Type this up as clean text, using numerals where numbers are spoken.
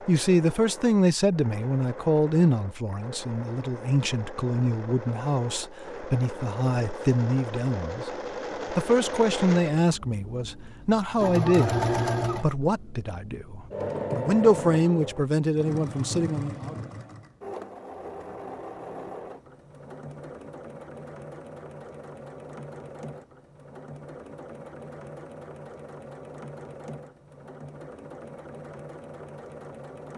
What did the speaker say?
You see, the first thing they said to me when I called in on Florence in the little ancient colonial wooden house beneath the high, thin-leaved elms, the first question they asked me was not how I did, but what did I do? The window frame which prevented anyone from sitting on the outer.